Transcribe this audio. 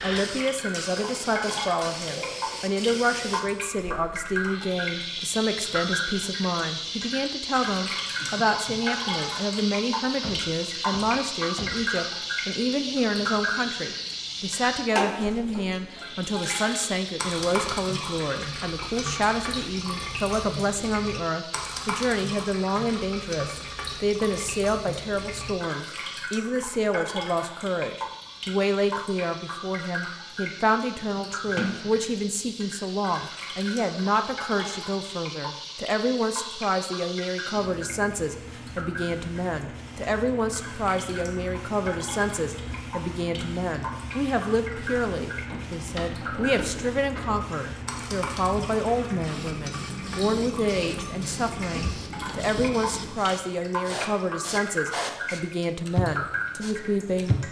Alypius and his other disciples follow him, and in the rush of the great city Augustine regained, to some extent, his peace of mind. He began to tell them about St. Anthony and of the many hermitages and monasteries in Egypt, and even here in his own country. They sat together hand in hand until the sun sank in a rose-colored glory, and the cool shadows of the evening fell like a blessing on the earth. The journey had been long and dangerous. They had been assailed by terrible storms. Even the sailors had lost courage. The way lay clear before him. He had found eternal truth, for which he had been seeking so long, and he had not the courage to go further. To everyone's surprise, the young man recovered his senses and began to mend. We have lived purely, they said. We have striven and conquered. They were followed by old men and women, worn with age and suffering. To everyone's surprise, the young man recovered his senses and began to mend. With weeping,